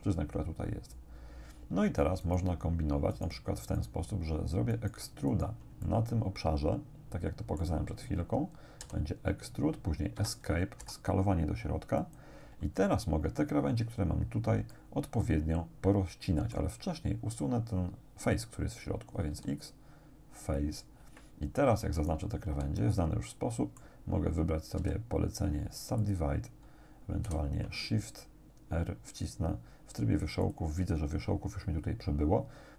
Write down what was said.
krzyżne, która tutaj jest. No i teraz można kombinować na przykład w ten sposób, że zrobię extruda na tym obszarze, tak jak to pokazałem przed chwilką. Będzie extrude, później escape, skalowanie do środka. I teraz mogę te krawędzie, które mam tutaj, odpowiednio porozcinać, ale wcześniej usunę ten face, który jest w środku, a więc X, face. I teraz jak zaznaczę te krawędzie w znany już sposób, mogę wybrać sobie polecenie Subdivide, ewentualnie Shift R wcisnę w trybie wierzchołków. Widzę, że wierzchołków już mi tutaj przybyło.